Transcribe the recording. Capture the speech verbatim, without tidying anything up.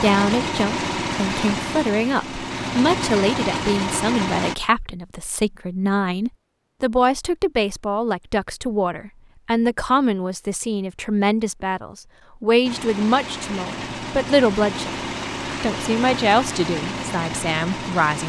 Down it jumped and came fluttering up, much elated at being summoned by the captain of the Sacred Nine. The boys took to baseball like ducks to water, and the common was the scene of tremendous battles, waged with much tumult, but little bloodshed. "Don't see much else to do," sighed Sam, rising